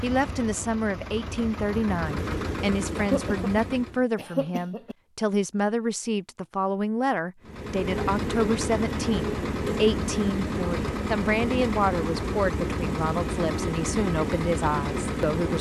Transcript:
He left in the summer of 1839, and his friends heard nothing further from him till his mother received the following letter, dated October 17, 1840. Some brandy and water was poured between Ronald's lips, and he soon opened his eyes, though he was